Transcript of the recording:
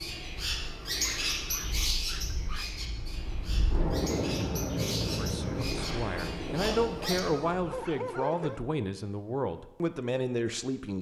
Squire, and I don't care a wild fig for all the duenas in the world. With the man in there sleeping